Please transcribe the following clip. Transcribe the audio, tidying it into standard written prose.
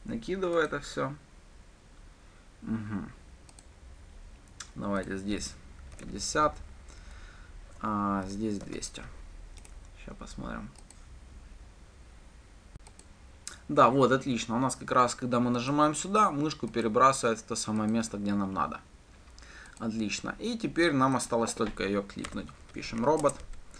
Накидываю это все. Угу. Давайте здесь 50, а здесь 200. Сейчас посмотрим. Да, вот, отлично. У нас как раз, когда мы нажимаем сюда, мышку перебрасывает в то самое место, где нам надо. Отлично. И теперь нам осталось только ее кликнуть. Пишем робот.